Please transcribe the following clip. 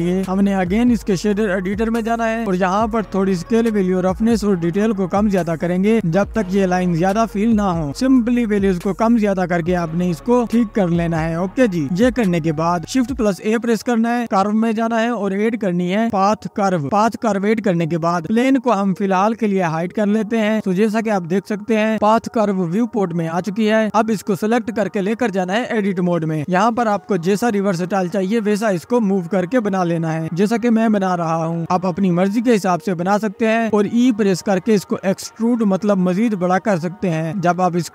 हमने अगेन इसके shader editor में जाना है और यहाँ पर थोड़ी स्केल वैल्यू, रफनेस और डिटेल को कम ज्यादा करेंगे जब तक ये लाइन ज्यादा फील ना हो। सिंपली वैल्यूज को कम ज्यादा करके आपने इसको ठीक कर लेना है। ओके जी, ये करने के बाद Shift+A प्रेस करना है, कर्व में जाना है और ऐड करनी है पाथ कर्व ऐड करने के बाद प्लेन को हम फिलहाल के लिए हाइड कर लेते हैं। तो जैसा कि आप देख सकते हैं पाथ कर्व व्यू पोर्ट में आ चुकी है। अब इसको सिलेक्ट करके लेकर जाना है एडिट मोड में। यहाँ पर आपको जैसा रिवर्स स्टाइल चाहिए वैसा इसको मूव करके बना लेना है, जैसा कि मैं बना रहा हूँ। आप अपनी मर्जी के हिसाब से बना सकते हैं और E प्रेस करके इसको एक्सट्रूड मतलब मजीद बड़ा कर सकते हैं। जब आप इसको